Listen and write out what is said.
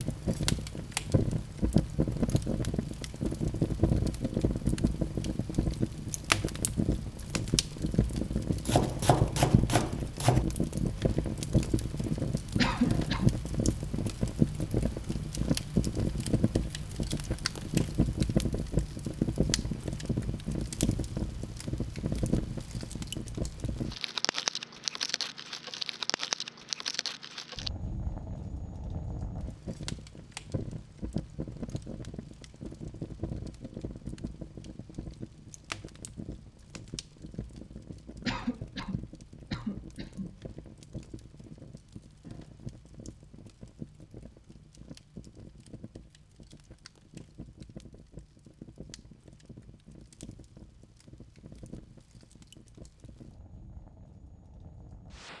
(no speech)